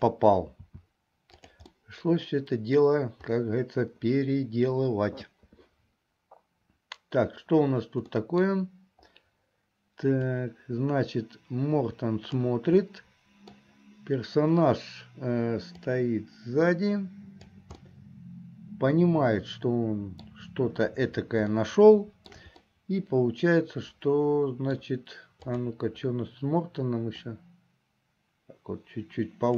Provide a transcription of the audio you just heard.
попал. Пришлось все это дело, как говорится, переделывать. Так, что у нас тут такое? Так, значит, Мортон смотрит. Персонаж стоит сзади. Понимает, что он что-то этакое нашел. И получается, что, значит, а ну-ка, что у нас с Мортоном еще? Так вот, чуть-чуть повыше.